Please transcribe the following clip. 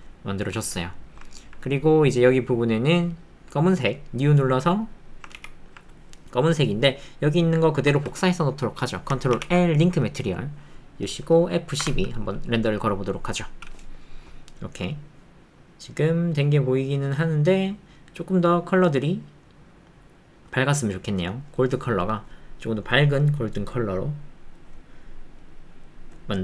만들어줬어요. 그리고 이제 여기 부분에는 검은색 New 눌러서 검은색인데 여기 있는 거 그대로 복사해서 놓도록 하죠. 컨트롤 L 링크 매트리얼 누르시고 F12 한번 렌더를 걸어보도록 하죠. 이렇게 지금 된 게 보이기는 하는데 조금 더 컬러들이 밝았으면 좋겠네요. 골드 컬러가 조금 더 밝은 골든 컬러로